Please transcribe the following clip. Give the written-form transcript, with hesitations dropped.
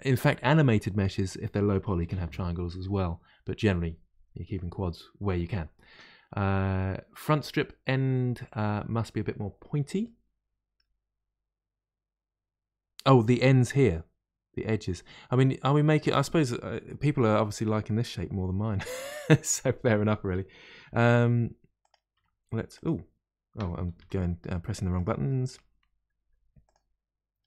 In fact, animated meshes, if they're low poly, can have triangles as well, but generally you're keeping quads where you can. Front strip end must be a bit more pointy. Oh, the ends here, the edges. I mean, are we making? I suppose people are obviously liking this shape more than mine, so fair enough, really. Let's. Oh, I'm pressing the wrong buttons.